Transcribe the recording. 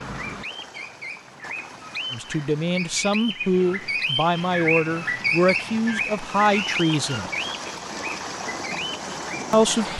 was to demand some who, by my order, were accused of high treason. House of